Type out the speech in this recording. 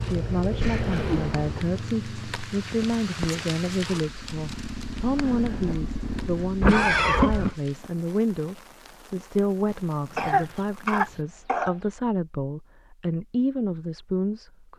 We acknowledge my company by a curtsy, which reminded me again of the village hall. On one of these, the one nearest the fireplace and the window, the still wet marks of the 5 glasses, of the salad bowl, and even of the spoons